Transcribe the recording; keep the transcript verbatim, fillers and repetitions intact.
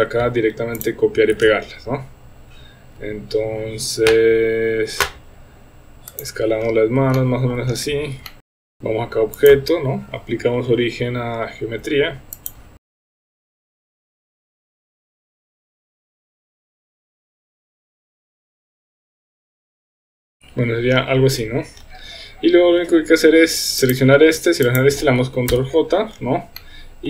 acá directamente copiar y pegarlas, ¿no? Entonces escalamos las manos más o menos así. Vamos acá a objeto, ¿no? Aplicamos origen a geometría. Bueno, sería algo así, ¿no? Y luego lo único que hay que hacer es seleccionar este, seleccionar este, le damos control J, ¿no? Y